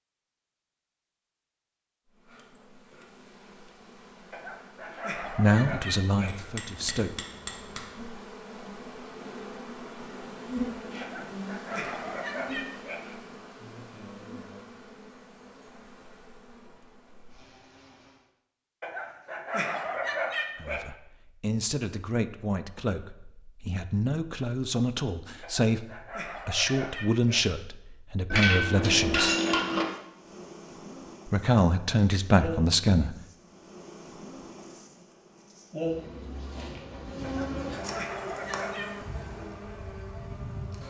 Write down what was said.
Now it was a live foot of Stoke. However, instead of the great white cloak, he had no clothes on at all, save a short woolen shirt and a pair of leather shoes. Rakhal had turned his back on the scanner.